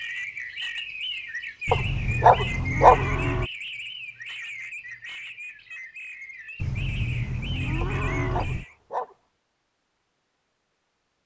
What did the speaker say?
(no speech)